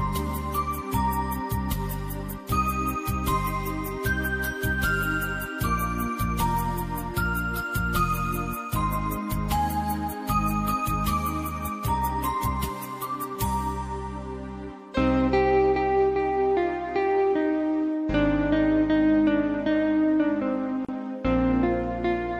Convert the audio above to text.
(no speech)